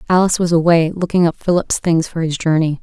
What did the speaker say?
Alice was away, looking up Philip's things for his journey.